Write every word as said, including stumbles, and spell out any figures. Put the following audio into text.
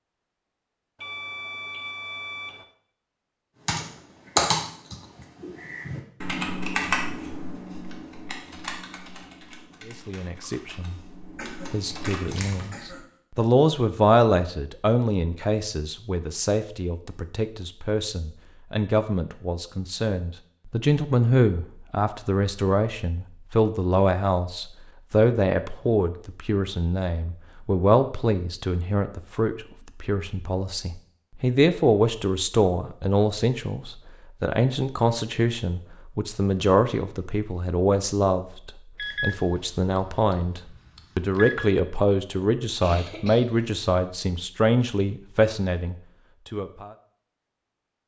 Obviously an exception, his federal laws. The laws were violated only in cases where the safety of the protector's person and government was concerned. The gentlemen who, after the Restoration, filled the Lower House, though they abhorred the Puritan name, were well pleased to inherit the fruit of the Puritan policy. He therefore wished to restore, in all essentials, that ancient constitution which the majority of the people had always loved, and for which they now pined. Directly opposed to regicide, made regicide seem strangely fascinating to a part